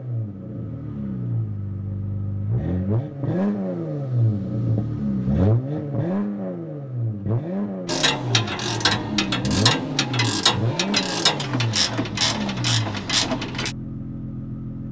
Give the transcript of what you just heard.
(no speech)